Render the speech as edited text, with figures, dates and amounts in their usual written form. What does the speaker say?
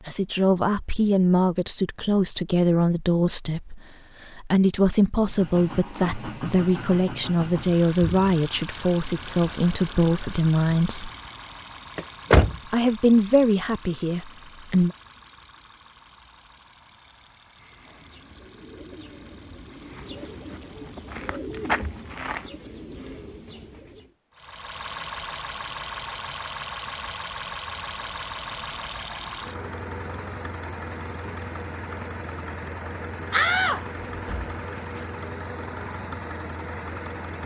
As he drove up, he and Margaret stood close together on the doorstep, and it was impossible but that the recollection of the day of the riot should force itself into both their minds. "I have been very happy here, and